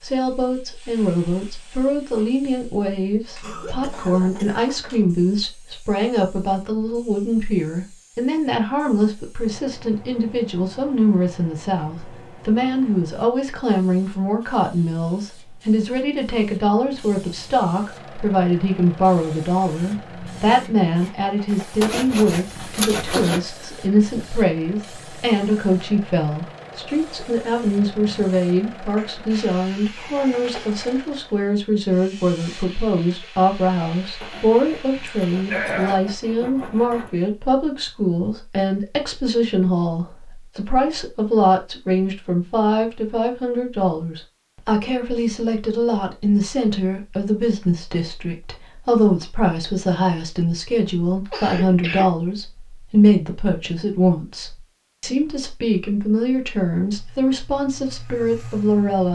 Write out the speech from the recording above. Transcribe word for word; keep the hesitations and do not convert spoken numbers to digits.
sailboats, and rowboats. Through the lenient waves, popcorn and ice cream booths sprang up about the little wooden pier. And then that harmless but persistent individual so numerous in the South, the man who is always clamoring for more cotton mills and is ready to take a dollar's worth of stock, provided he can borrow the dollar. That man added his deadly worth to the tourist's innocent praise, and Okochee fell. Streets and avenues were surveyed, parks designed, corners of central squares reserved for the proposed opera house, board of trade, lyceum, market, public schools, and exposition hall. The price of lots ranged from five to five hundred dollars. I carefully selected a lot in the center of the business district, although its price was the highest in the schedule, five hundred dollars, and made the purchase at once. I seemed to speak in familiar terms to the responsive spirit of Lorella.